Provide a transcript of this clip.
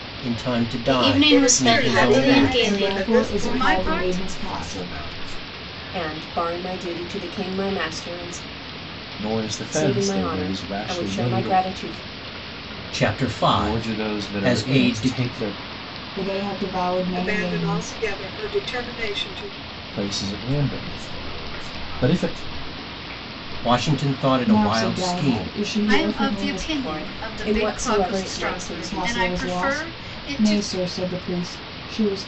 in time to die. The evening was spent happily and gaily. Is it my part? And, barring my duty to the king my master, and nor is the saving my honor, I would show my gratitude. Chapter 5. As aid to take their... For they have devoured many abandon altogether her determination to... places at random. But if it... Washington thought it a wild scheme. I am of the opinion of the big club of Strasbourg, and I prefer it to... Nay, sir, said the priest. She was